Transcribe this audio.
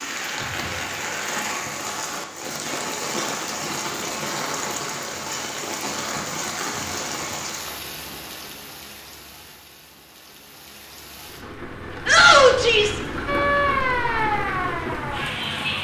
Oh, jeez!